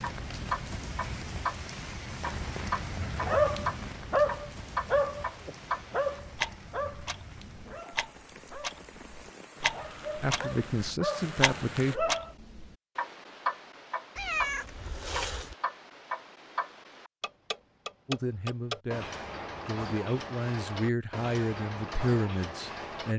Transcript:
After the consistent application... in him of death, though the outlines reared higher than the pyramids, and